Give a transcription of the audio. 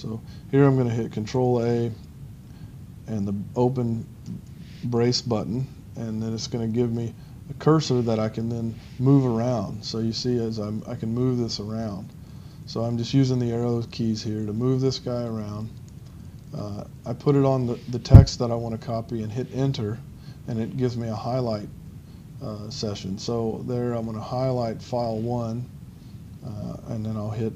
So here I'm going to hit Control-A and the open brace button, and then it's going to give me a cursor that I can then move around. So you see as I can move this around. So I'm just using the arrow keys here to move this guy around. I put it on the text that I want to copy and hit Enter, and it gives me a highlight session. So there I'm going to highlight File 1, and then I'll hit